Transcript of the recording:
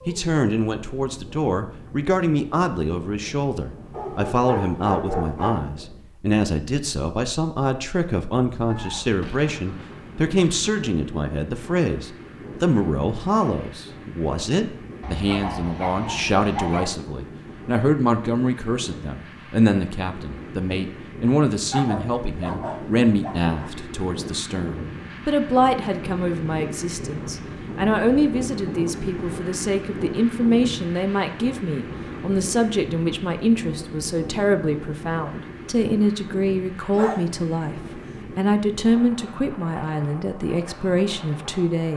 He turned and went towards the door, regarding me oddly over his shoulder. I followed him out with my eyes, and as I did so, by some odd trick of unconscious cerebration, there came surging into my head the phrase, "The Moreau Hollows." Was it? The hands on the lawn shouted derisively, and I heard Montgomery curse at them, and then the captain, the mate, and one of the seamen helping him ran me aft towards the stern. But a blight had come over my existence, and I only visited these people for the sake of the information they might give me on the subject in which my interest was so terribly profound. In a degree recalled me to life, and I determined to quit my island at the expiration of 2 days.